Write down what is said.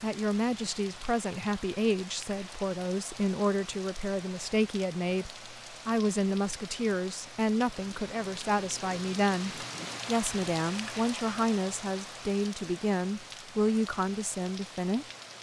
"At your Majesty's present happy age," said Porthos, in order to repair the mistake he had made, "I was in the Musketeers, and nothing could ever satisfy me then." "Yes, madame, once your highness has deigned to begin, will you condescend to finish?"